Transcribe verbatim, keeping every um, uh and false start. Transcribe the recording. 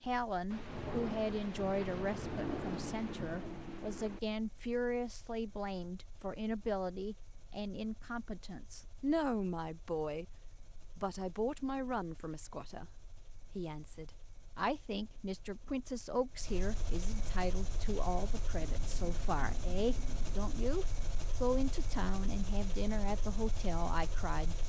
Helen, who had enjoyed a respite from censure, was again furiously blamed for inability and incompetence. "No, my boy, but I bought my run from a squatter," he answered. "I think Mister Quintus Oakes here is entitled to all the credit so far, eh? Don't you?" "Go into town and have dinner at the hotel," I cried.